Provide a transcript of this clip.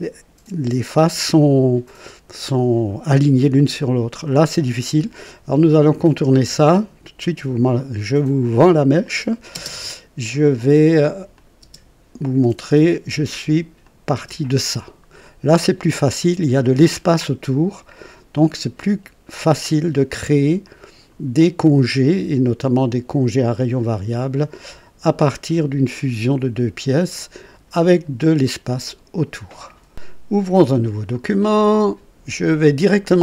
les faces sont alignées l'une sur l'autre. Là, c'est difficile. Alors, nous allons contourner ça. Tout de suite, je vous vends la mèche. Je vais vous montrer, je suis parti de ça. Là, c'est plus facile, il y a de l'espace autour, donc c'est plus facile de créer des congés, et notamment des congés à rayon variable, à partir d'une fusion de 2 pièces avec de l'espace autour. Ouvrons un nouveau document, je vais directement